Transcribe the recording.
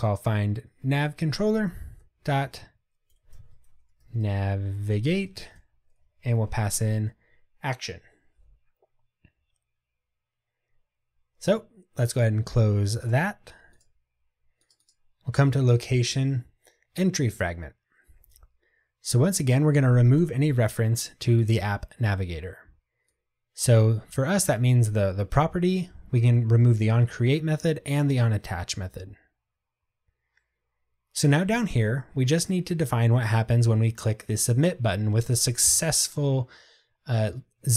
call find nav controller dot navigate, and we'll pass in action. So let's go ahead and close that. We'll come to location entry fragment. So once again, we're going to remove any reference to the app navigator. So for us, that means the property, we can remove the onCreate method and the onAttach method. So now down here, we just need to define what happens when we click the submit button with a successful